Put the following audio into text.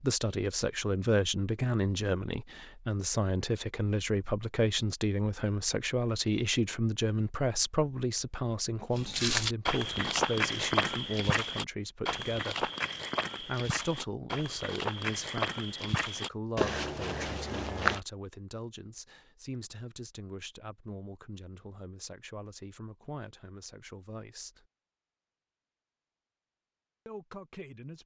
The study of sexual inversion began in Germany, and the scientific and literary publications dealing with homosexuality issued from the German press probably surpass in quantity and importance those issued from all other countries put together. Aristotle also, in his fragment on physical love, though treating the matter with indulgence, seems to have distinguished abnormal congenital homosexuality from acquired homosexual vice. The old cockade and its